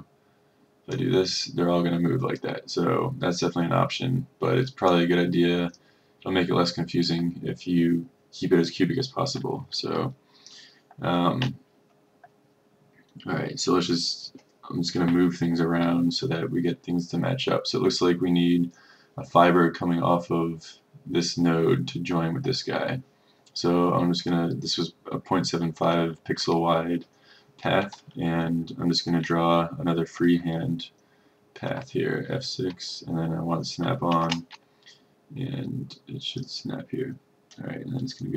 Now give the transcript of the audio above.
If I do this, they're all going to move like that. So that's definitely an option, but it's probably a good idea. It'll make it less confusing if you keep it as cubic as possible. So, alright, so I'm just going to move things around so that we get things to match up. So it looks like we need a fiber coming off of this node to join with this guy. So I'm just going to, this was a 0.75 pixel wide path, and I'm just going to draw another freehand path here, F6, and then I want to snap on, and it should snap here. Alright, and then it's going to be